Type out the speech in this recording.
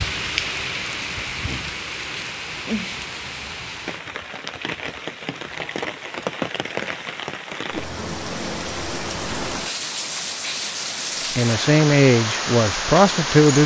In the same age was prostituted